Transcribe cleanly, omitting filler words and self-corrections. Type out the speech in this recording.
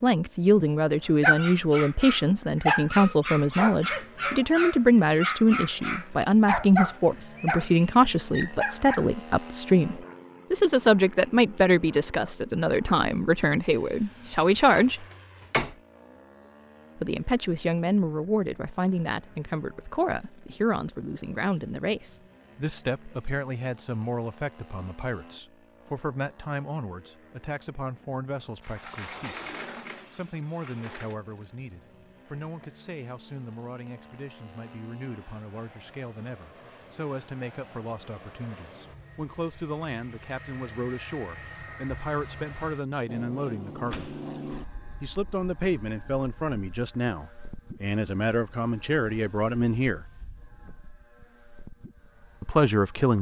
length, yielding rather to his unusual impatience than taking counsel from his knowledge, he determined to bring matters to an issue by unmasking his force and proceeding cautiously but steadily up the stream. "This is a subject that might better be discussed at another time," returned Heywood. "Shall we charge?" But the impetuous young men were rewarded by finding that, encumbered with Cora, the Hurons were losing ground in the race. This step apparently had some moral effect upon the pirates, for from that time onwards, attacks upon foreign vessels practically ceased. Something more than this, however, was needed, for no one could say how soon the marauding expeditions might be renewed upon a larger scale than ever, so as to make up for lost opportunities. When close to the land, the captain was rowed ashore, and the pirate spent part of the night in unloading the cargo. "He slipped on the pavement and fell in front of me just now, and as a matter of common charity, I brought him in here." The pleasure of killing